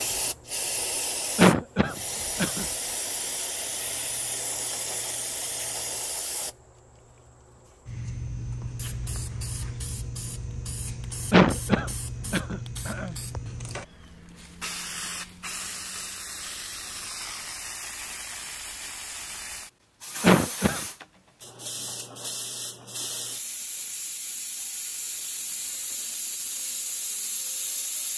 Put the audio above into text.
(no speech)